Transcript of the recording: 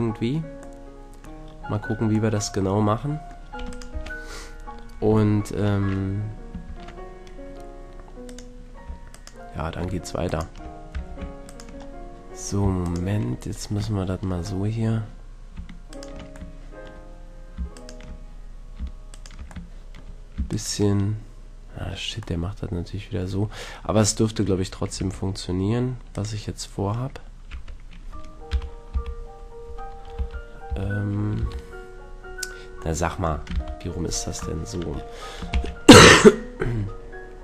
irgendwie. Mal gucken, wie wir das genau machen. Und ja, dann geht's weiter. So, Moment, jetzt müssen wir das mal so hier. Bisschen. Ah, shit, der macht das natürlich wieder so. Aber es dürfte, glaube ich, trotzdem funktionieren, was ich jetzt vorhab. Na, sag mal, wie rum ist das denn so?